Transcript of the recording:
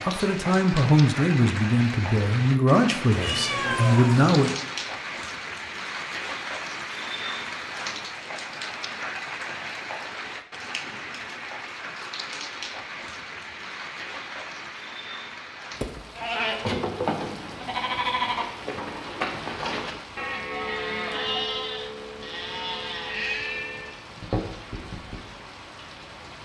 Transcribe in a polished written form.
After a time, Pahom's neighbors began to bear him a grudge for this, and would now...